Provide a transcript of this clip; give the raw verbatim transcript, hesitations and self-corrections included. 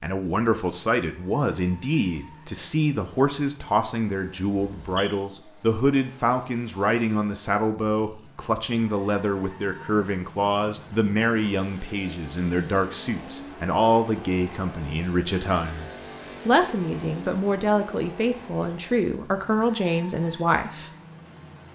And a wonderful sight it was, indeed, to see the horses tossing their jeweled bridles, the hooded falcons riding on the saddle-bow, clutching the leather with their curving claws, the merry young pages in their dark suits, and all the gay company in rich attire. Less amusing, but more delicately faithful and true, are Colonel James and his wife.